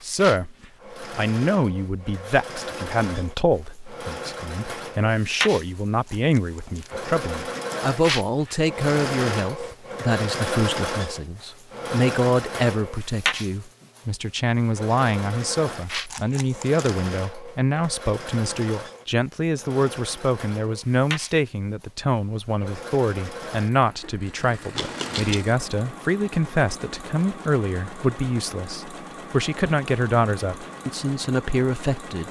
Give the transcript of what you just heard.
Sir, I know you would be vexed if you hadn't been told, he exclaimed, and I am sure you will not be angry with me for troubling you. Above all, take care of your health. That is the first of blessings. May God ever protect you. Mr. Channing was lying on his sofa, underneath the other window, and now spoke to Mr. York. Gently as the words were spoken, there was no mistaking that the tone was one of authority, and not to be trifled with. Lady Augusta freely confessed that to come earlier would be useless, for she could not get her daughters up. Nonsense and appear affected.